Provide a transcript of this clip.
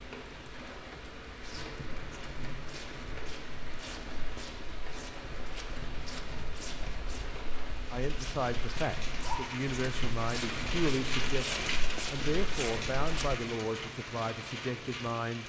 I emphasize the fact that the universal mind is purely subjective and therefore bound by the laws which apply to subjective mind